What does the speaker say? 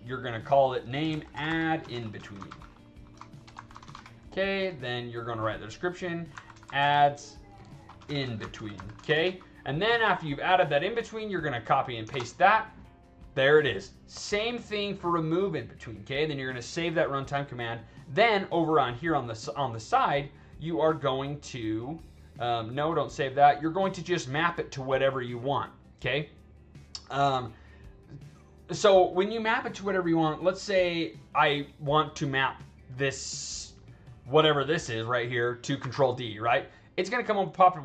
you're going to call it name add in between. Okay, then you're going to write the description, adds in between. Okay, and then after you've added that in between, you're going to copy and paste that. There it is. Same thing for remove in between. Okay, then you're going to save that runtime command. Then over on here on the side, you are going to no, don't save that. You're going to just map it to whatever you want. Okay. So when you map it to whatever you want, let's say I want to map this, whatever this is right here, to Control D, right? It's going to come up pop